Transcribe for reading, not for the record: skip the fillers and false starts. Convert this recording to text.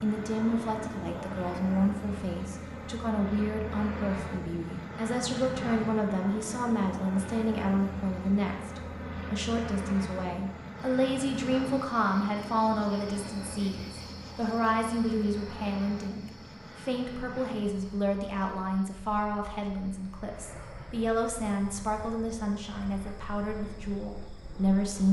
In the dim, reflected light, the girl's mournful face took on a weird, unearthly beauty. As Esterbrooke turned one of them, he saw Magdalene standing out on the point of the next, a short distance away. A lazy, dreamful calm had fallen over the distant seas. The horizon blues were pale and dim. Faint purple hazes blurred the outlines of far-off headlands and cliffs. The yellow sand sparkled in the sunshine as if powdered with jewel, never seen